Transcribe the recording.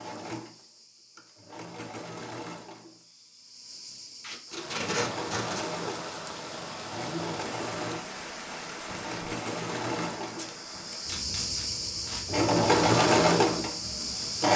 (no speech)